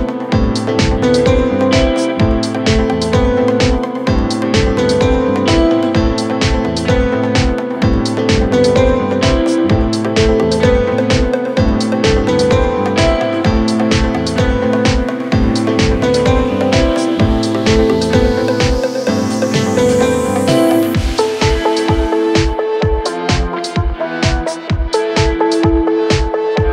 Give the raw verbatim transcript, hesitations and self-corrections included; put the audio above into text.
(no speech)